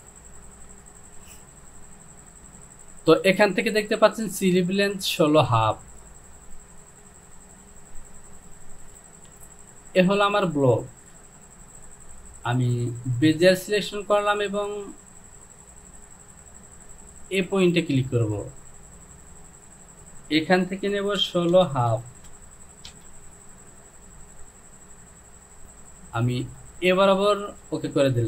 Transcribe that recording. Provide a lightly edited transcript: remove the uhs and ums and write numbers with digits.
তো এখান থেকে দেখতে পাচ্ছেন স্লিভ লেন্থ 16.5। এ হলো আমার ব্লক। আমি বেজিয়ার সিলেকশন করলাম এবং এ পয়েন্টে ক্লিক করব। এখান থেকে নেব 16.5। আমি এ বরাবর ওকে করে দিলাম।